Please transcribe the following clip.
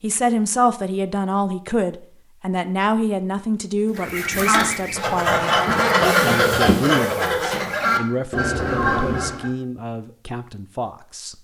He said himself that he had done all he could, and that now he had nothing to do but retrace his steps quietly. In reference to the scheme of Captain Fox.